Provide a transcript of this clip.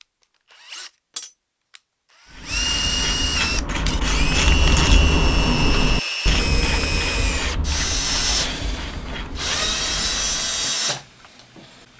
(no speech)